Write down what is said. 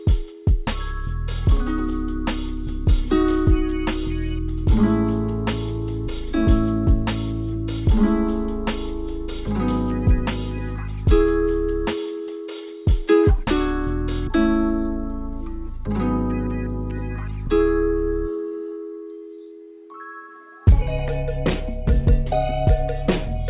(no speech)